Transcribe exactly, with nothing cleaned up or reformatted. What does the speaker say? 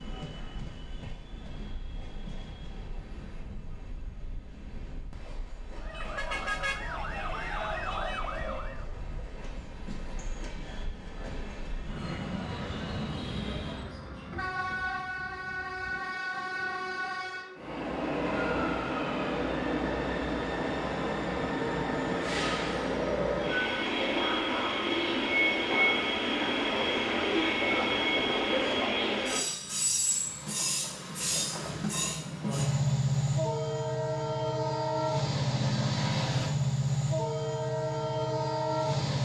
(no speech)